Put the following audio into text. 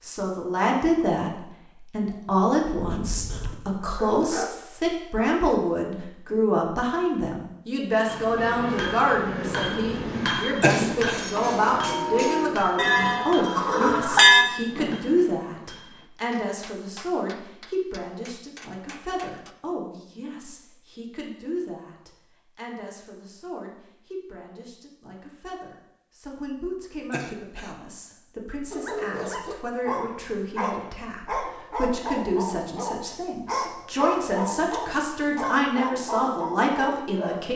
So the lad did that, and all at once a close thick bramble wood grew up behind them. "You'd best go down to the garden," said he. "You're best fit to go about and dig in the garden." Oh yes, he could do that, and as for the sword, he brandished it like a feather. Oh yes, he could do that, and as for the sword, he brandished it like a feather. So when Boots came up to the palace, the Princess asked whether it were true he had a tap which could do such and such things. "Joints and such custards I never saw the like of in the kingdom